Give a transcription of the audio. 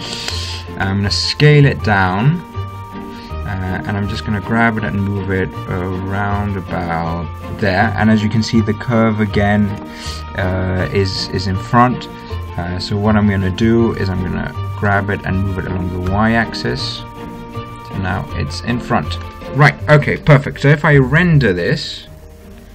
I'm going to scale it down, and I'm just going to grab it and move it around about there. And as you can see, the curve again is in front. So what I'm going to do is I'm going to grab it and move it along the y-axis. So now it's in front. Right, okay, perfect. So if I render this,